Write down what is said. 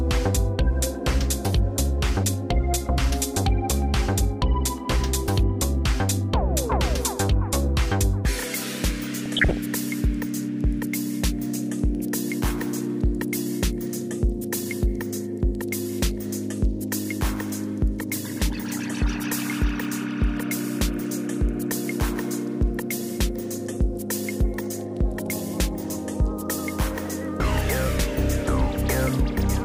(no speech)